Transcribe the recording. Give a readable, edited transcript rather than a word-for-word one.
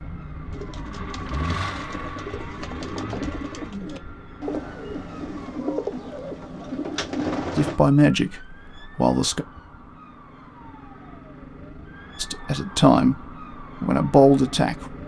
If by magic, while the sky at a time when a bold attack